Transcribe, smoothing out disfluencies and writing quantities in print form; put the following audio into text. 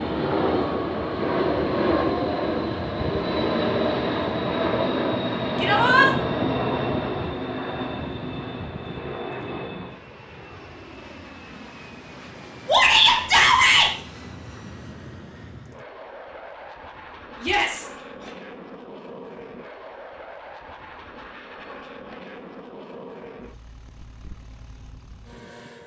Get off! What are you doing? Yes!